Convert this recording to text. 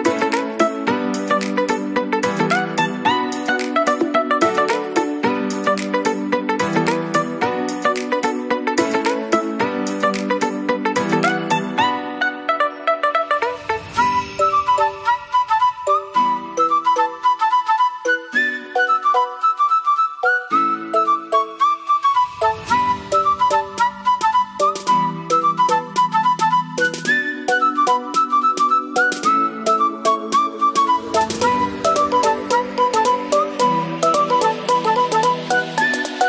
(no speech)